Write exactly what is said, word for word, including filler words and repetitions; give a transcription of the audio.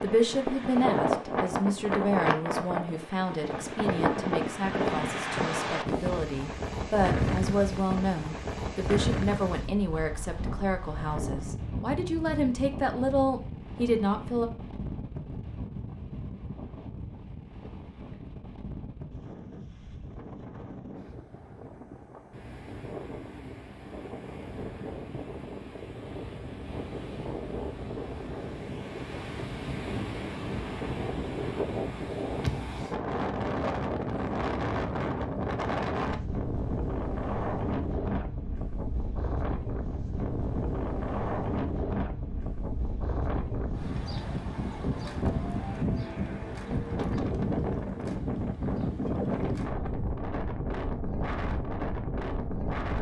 The bishop had been asked, as Mister de Baron was one who found it expedient to make sacrifices to respectability, but, as was well known, the bishop never went anywhere except to clerical houses. Why did you let him take that little... He did not fill up...